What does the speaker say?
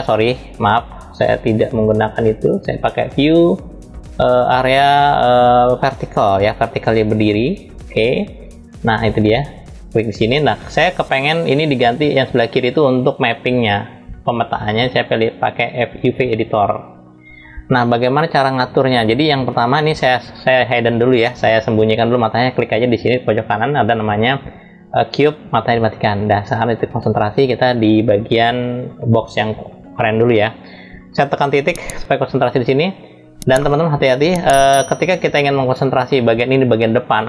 sorry, maaf, saya tidak menggunakan itu. Saya pakai view area vertical ya, vertikalnya berdiri. Oke. Nah, itu dia. Klik di sini. Nah, saya kepengen ini diganti yang sebelah kiri itu untuk mappingnya, pemetaannya saya pilih pakai UV editor. Nah, bagaimana cara ngaturnya? Jadi yang pertama ini saya hidden dulu ya, saya sembunyikan dulu matanya. Klik aja di sini pojok kanan ada namanya cube, matanya dimatikan. Saat titik konsentrasi kita di bagian box yang keren dulu ya. Saya tekan titik supaya konsentrasi di sini. Dan teman-teman hati-hati ketika kita ingin mengkonsentrasi bagian ini bagian depan